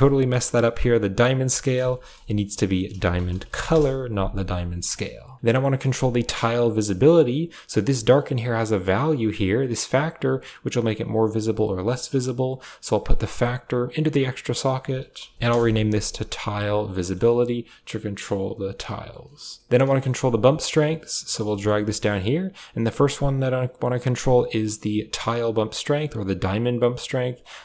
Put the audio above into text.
totally messed that up here. The diamond scale, it needs to be diamond color, not the diamond scale. Then I want to control the tile visibility. So this darken here has a value here, this factor, which will make it more visible or less visible. So I'll put the factor into the extra socket, and I'll rename this to tile visibility to control the tiles. Then I want to control the bump strengths. So we'll drag this down here. And the first one that I want to control is the tile bump strength, or the diamond bump strength.